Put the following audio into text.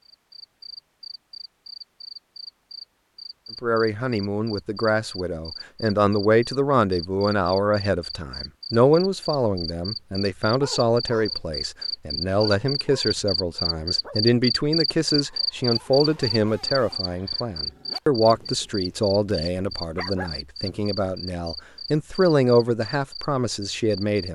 Temporary honeymoon with the grass widow, and on the way to the rendezvous an hour ahead of time. No one was following them, and they found a solitary place, and Nell let him kiss her several times, and in between the kisses she unfolded to him a terrifying plan. He walked the streets all day and a part of the night, thinking about Nell, and thrilling over the half-promises she had made him.